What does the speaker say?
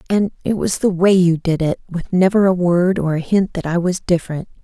And it was the way you did it, with never a word or a hint that I was different.